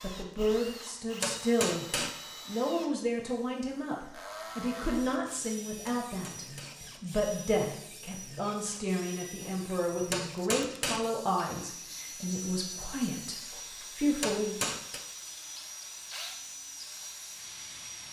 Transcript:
But the bird stood still. No one was there to wind him up, and he could not sing without that. But Death kept on staring at the emperor with his great hollow eyes, and it was quiet, fearfully